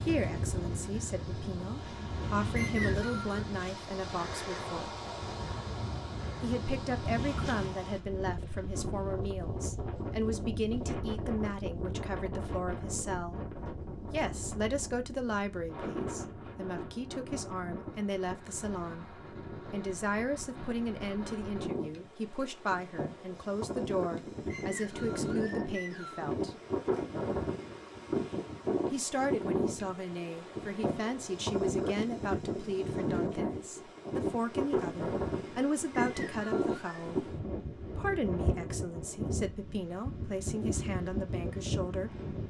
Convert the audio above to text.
"Here, Excellency," said Peppino, offering him a little blunt knife and a boxwood fork. He had picked up every crumb that had been left from his former meals, and was beginning to eat the matting which covered the floor of his cell. "Yes, let us go to the library, please." The Marquis took his arm, and they left the salon. And desirous of putting an end to the interview, he pushed by her and closed the door as if to exclude the pain he felt. He started when he saw Renée, for he fancied she was again about to plead for Dantès, the fork in the other, and was about to cut up the fowl. "Pardon me, Excellency," said Peppino, placing his hand on the banker's shoulder.